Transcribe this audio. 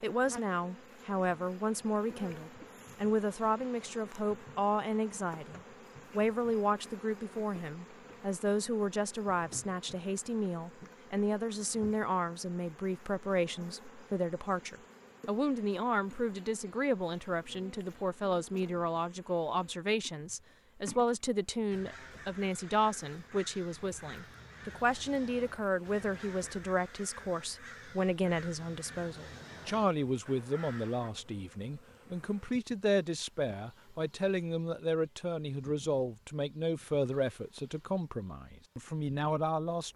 It was now, however, once more rekindled, and with a throbbing mixture of hope, awe, and anxiety, Waverley watched the group before him, as those who were just arrived snatched a hasty meal, and the others assumed their arms and made brief preparations for their departure. A wound in the arm proved a disagreeable interruption to the poor fellow's meteorological observations, as well as to the tune of Nancy Dawson, which he was whistling. The question indeed occurred whither he was to direct his course when again at his own disposal. Charlie was with them on the last evening, and completed their despair by telling them that their attorney had resolved to make no further efforts at a compromise. From you now at our last